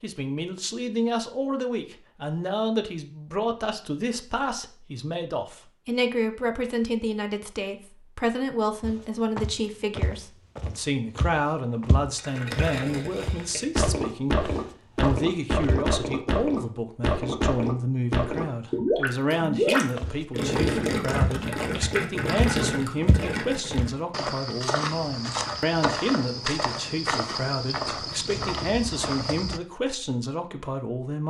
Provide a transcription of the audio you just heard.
He's been misleading us all the week, and now that he's brought us to this pass, he's made off. In a group representing the United States, President Wilson is one of the chief figures. Seeing the crowd and the blood-stained van, the workmen ceased speaking, and with eager curiosity, all the bookmakers joined the moving crowd. It was around him that people cheerfully crowded, expecting answers from him to the questions that occupied all their minds. Around him that the people chiefly crowded, expecting answers from him to the questions that occupied all their minds.